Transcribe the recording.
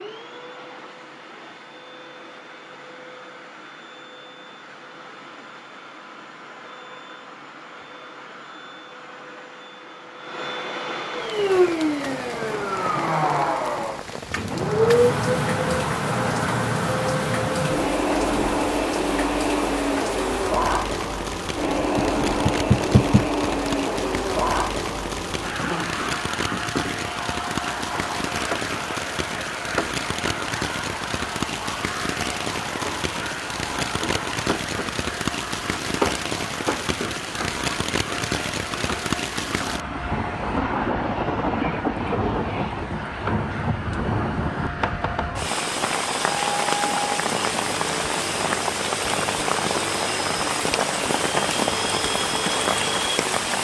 (no speech)